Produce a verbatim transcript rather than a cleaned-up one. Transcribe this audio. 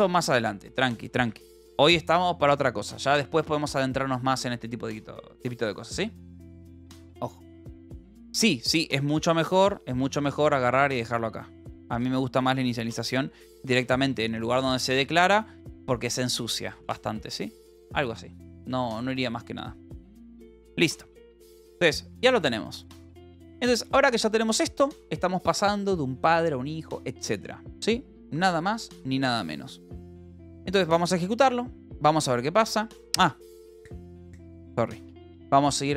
más adelante. Tranqui, tranqui. Hoy estamos para otra cosa. Ya después podemos adentrarnos más en este tipo de, tipo de cosas, ¿sí? Ojo. Sí, sí, es mucho mejor. Es mucho mejor agarrar y dejarlo acá. A mí me gusta más la inicialización directamente en el lugar donde se declara, porque se ensucia bastante, ¿sí? Algo así. No, no iría más que nada. Listo. Entonces, ya lo tenemos. Entonces, ahora que ya tenemos esto, estamos pasando de un padre a un hijo, etcétera, ¿sí? Nada más ni nada menos. Entonces, vamos a ejecutarlo. Vamos a ver qué pasa. Ah. Sorry. Vamos a seguir